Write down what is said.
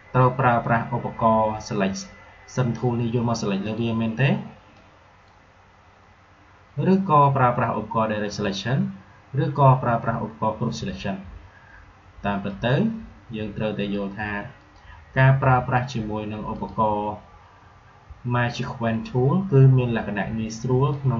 เราปราบปราอุปกรณ์สไลด์สันทูนิยมมาสไลด์เลเวียเมนเต้หรือก็ปราบปราอุปกรณ์ direct selection หรือก็ปราบปราอุปกรณ์ cross selection ตามประเตยยังเติร์ดโยธาการปราบปราชิมวยในอุปกรณ์ magic quantum คือมีหลักฐานมีสรุปใน